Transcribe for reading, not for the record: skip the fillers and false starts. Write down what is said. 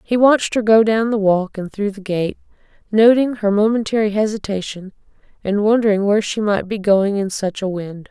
He watched her go down the walk and through the gate, noting her momentary hesitation and wondering where she might be going in such a wind.